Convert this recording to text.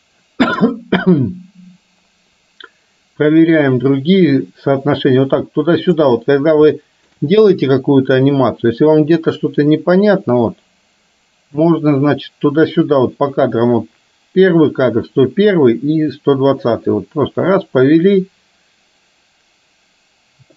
Проверяем другие соотношения. Вот так, туда-сюда. Вот когда вы делаете какую-то анимацию, если вам где-то что-то непонятно, вот, можно, значит, туда-сюда, вот по кадрам, вот, первый кадр, 101 и 120. Вот просто раз повели.